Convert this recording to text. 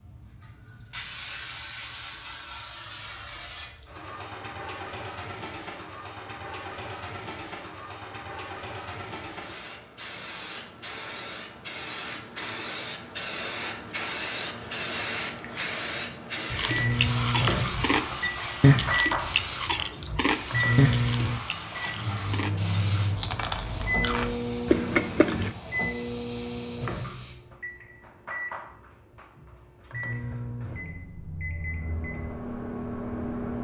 (no speech)